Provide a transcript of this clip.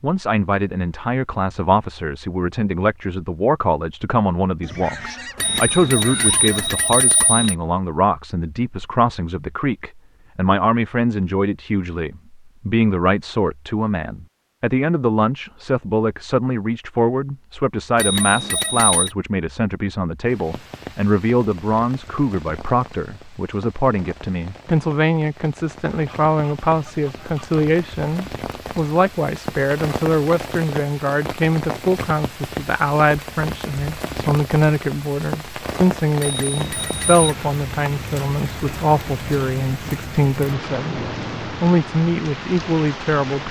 Once I invited an entire class of officers who were attending lectures at the War College to come on one of these walks. I chose a route which gave us the hardest climbing along the rocks and the deepest crossings of the creek, and my army friends enjoyed it hugely, being the right sort to a man. At the end of the lunch, Seth Bullock suddenly reached forward, swept aside a mass of flowers which made a centerpiece on the table, and revealed a bronze cougar by Proctor, which was a parting gift to me. Pennsylvania, consistently following a policy of conciliation, was likewise spared until her western vanguard came into full conflict with the allied French units on the Connecticut border. Sensing they do, fell upon the tiny settlements with awful fury in 1637, only to meet with equally terrible